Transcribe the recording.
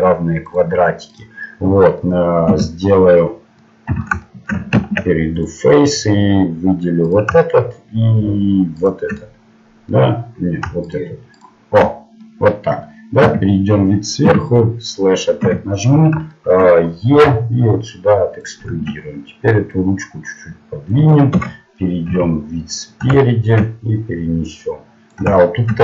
равные квадратики. Вот, сделаю, перейду в Face и выделю вот этот и вот этот. Да, нет, вот этот. О, вот так. Да, перейдем в вид сверху, слэш опять нажму, E и вот сюда отэкструдируем. Теперь эту ручку чуть-чуть подвинем, перейдем в вид спереди и перенесем. Да, вот тут